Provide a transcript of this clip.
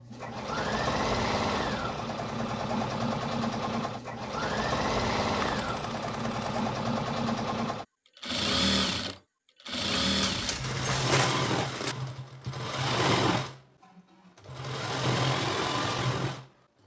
(no speech)